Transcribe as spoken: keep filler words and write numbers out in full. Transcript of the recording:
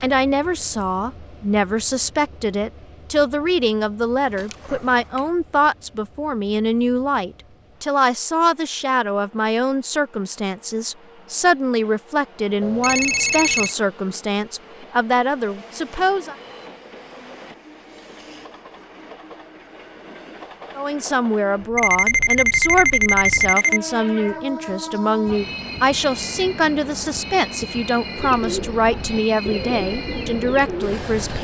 and I never saw, never suspected it, till the reading of the letter put my own thoughts before me in a new light, till I saw the shadow of my own circumstances suddenly reflected in one special circumstance of that other. Suppose I going somewhere abroad and absorbing myself in some new interest among new. I shall sink under the suspense if you don't promise to write to me every day and directly for his